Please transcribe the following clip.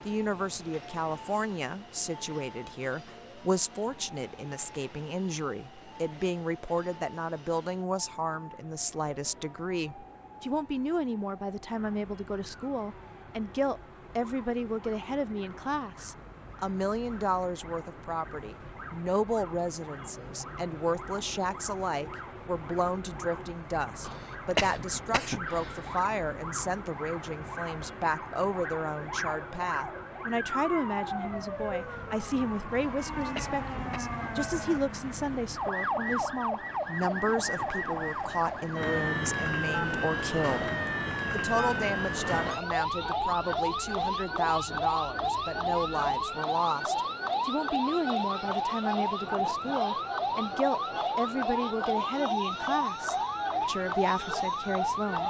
The University of California, situated here, was fortunate in escaping injury, it being reported that not a building was harmed in the slightest degree. She won't be new anymore by the time I'm able to go to school. And Gil, everybody will get ahead of me in class. $1 million worth of property, noble residences, and worthless shacks alike were blown to drifting dust. But that destruction broke the fire and sent the raging flames back over their own charred path. When I try to imagine him as a boy, I see him with gray whiskers and spectacles, just as he looks in Sunday school, only small. Numbers of people were caught in the ruins and maimed or killed. The total damage done amounted to probably $200,000, but no lives were lost. She won't be new anymore by the time I'm able to go to school. And Gil, everybody will get ahead of me in class. Chair of the AFRA said Carrie Sloan.